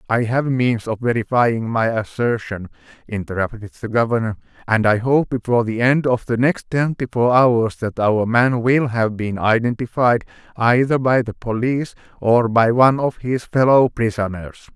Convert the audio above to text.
I have means of verifying my assertion, interrupted the governor, and I hope before the end of the next 24 hours that our man will have been identified either by the police or by one of his fellow prisoners.